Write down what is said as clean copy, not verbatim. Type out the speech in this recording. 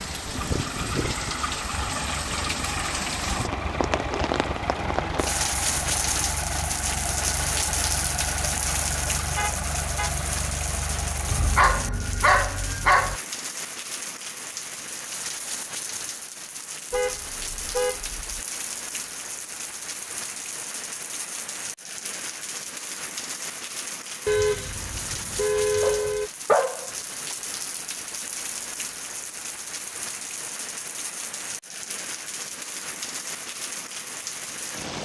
(no speech)